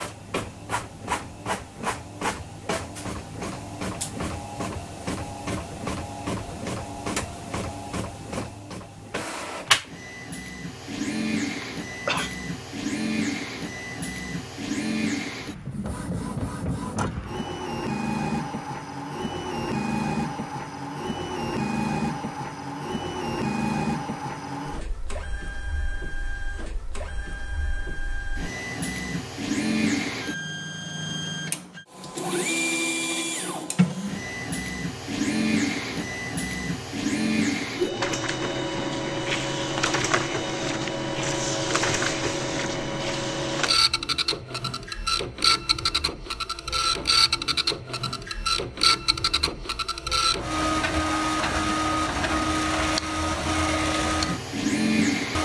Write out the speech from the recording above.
(no speech)